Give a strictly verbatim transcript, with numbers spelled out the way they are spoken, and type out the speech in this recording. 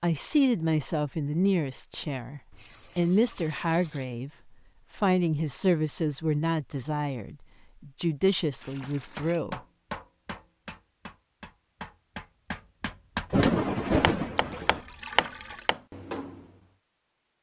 I seated myself in the nearest chair, and Mister Hargrave, finding his services were not desired, judiciously withdrew.